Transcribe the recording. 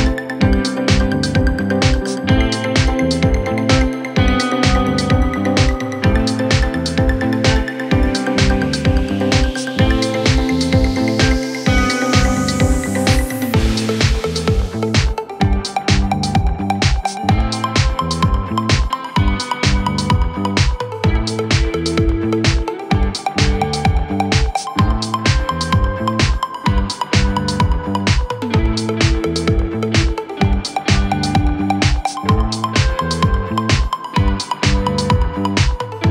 (no speech)